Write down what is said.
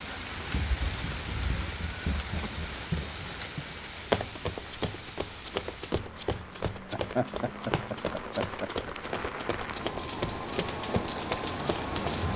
(no speech)